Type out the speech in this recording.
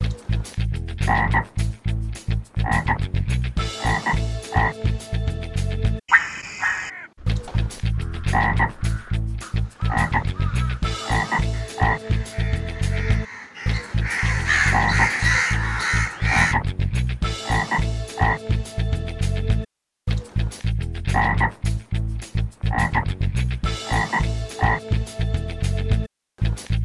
(no speech)